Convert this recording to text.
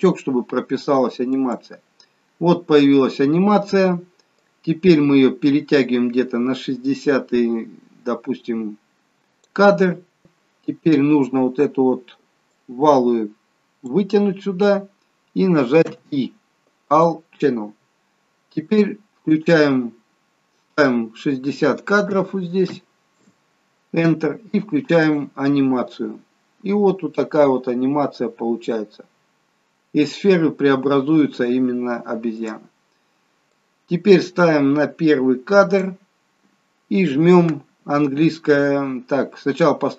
тек, чтобы прописалась анимация. Вот появилась анимация. Теперь мы ее перетягиваем где-то на 60-й, допустим, кадр. Теперь нужно вот эту вот валую вытянуть сюда и нажать И. All Channel. Теперь включаем, ставим 60 кадров вот здесь. Enter. И включаем анимацию. И вот такая вот анимация получается. Из сферы преобразуется именно обезьяна. Теперь ставим на первый кадр и жмем английское. Так, сначала поставим